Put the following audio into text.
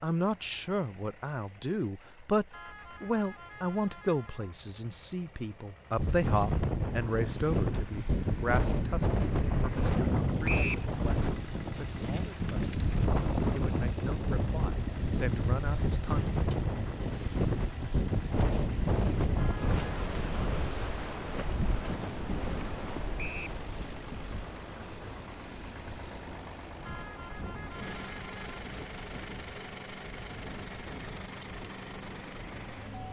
I'm not sure what I'll do, but, well, I want to go places and see people." Up they hopped and raced over to the grassy tussock, where Mr. Humphrey was collecting, but to all their questions he would make no reply, save to run out his tongue again and point.